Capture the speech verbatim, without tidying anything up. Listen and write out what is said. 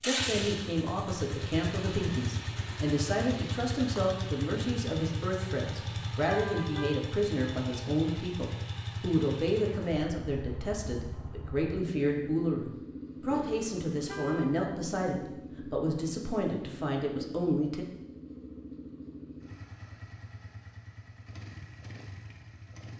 Just then he came opposite the camp of the Pinkies, and decided to trust himself to the mercies of his birth friends rather than be made a prisoner by his own people, who would obey the commands of their detested but greatly feared Boolooroo. Trot hastened to this form and knelt beside it, but was disappointed to find it was only Tik.